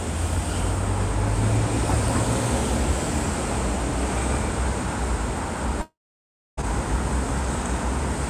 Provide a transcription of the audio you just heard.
(no speech)